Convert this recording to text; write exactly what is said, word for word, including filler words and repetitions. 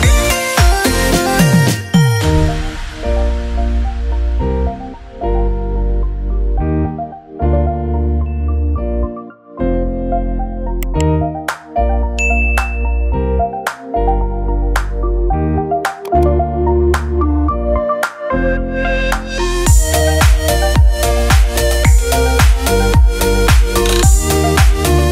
(no speech)